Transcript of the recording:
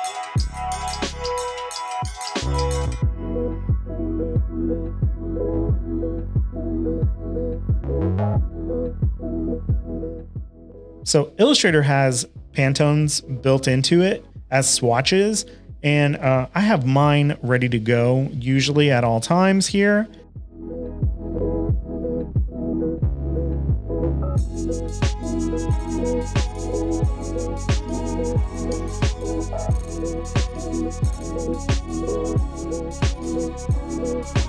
So Illustrator has Pantones built into it as swatches, and I have mine ready to go usually at all times here.